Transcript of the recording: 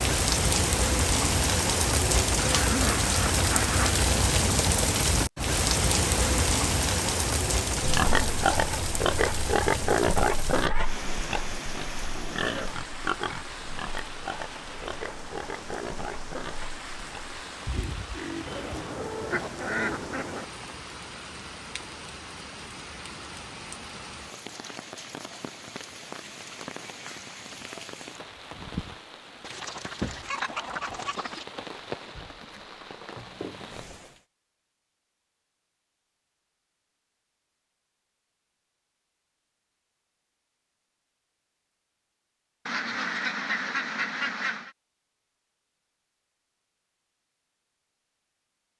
(no speech)